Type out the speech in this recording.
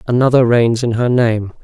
another reigns in her name.